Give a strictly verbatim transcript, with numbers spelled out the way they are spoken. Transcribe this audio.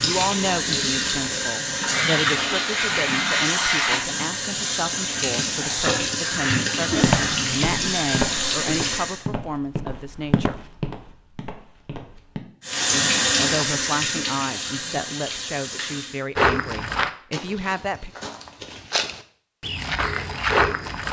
You all know continued principle, that it is strictly forbidden for any pupil to ask them to stop from school for the purpose of attending circus, matinee, or any public performance of this nature. Although her flashing eyes and set lips showed that she was very angry. If you have that picture...